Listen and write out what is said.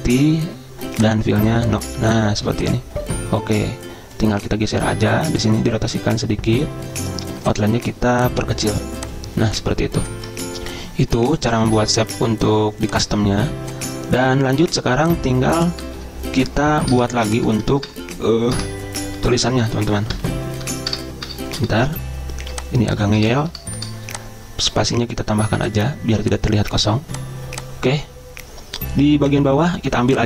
dan filenya no. Nah, seperti ini. Oke, tinggal kita geser aja. Di sini dirotasikan sedikit. Outline-nya kita perkecil. Nah, seperti itu. Itu cara membuat shape untuk di customnya. Dan lanjut, sekarang tinggal kita buat lagi untuk tulisannya, teman-teman. Bentar, ini agak ngeyel. Spasinya kita tambahkan aja biar tidak terlihat kosong. Oke, di bagian bawah kita ambil